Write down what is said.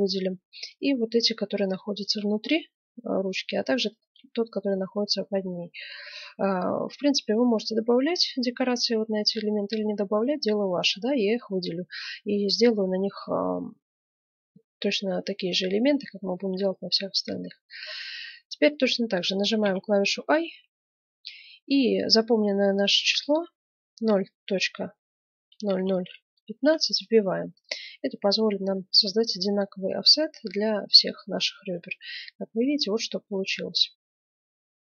узелем. И вот эти, которые находятся внутри ручки, а также тот, который находится под ней. В принципе, вы можете добавлять декорации вот на эти элементы или не добавлять, дело ваше. Да? Я их выделю и сделаю на них точно такие же элементы, как мы будем делать на всех остальных. Теперь точно так же нажимаем клавишу I и запомненное наше число 0.0015 вбиваем. Это позволит нам создать одинаковый офсет для всех наших ребер. Как вы видите, вот что получилось.